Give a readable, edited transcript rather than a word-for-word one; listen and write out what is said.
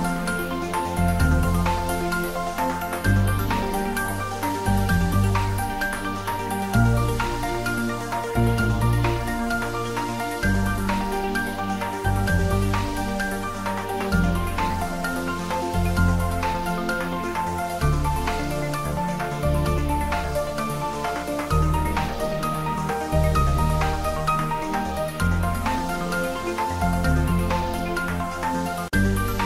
(no speech)